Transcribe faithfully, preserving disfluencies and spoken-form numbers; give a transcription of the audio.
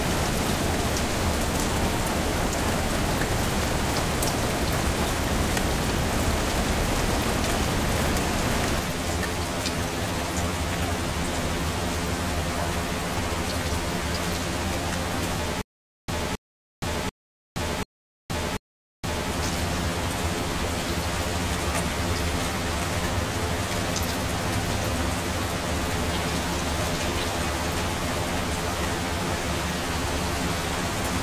(no speech)